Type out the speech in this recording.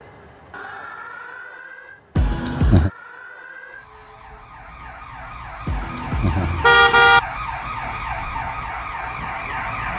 (no speech)